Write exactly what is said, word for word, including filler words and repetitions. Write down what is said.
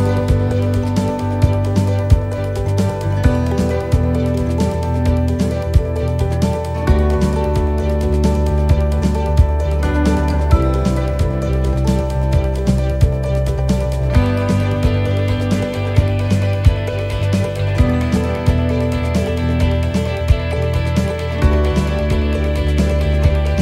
(no speech)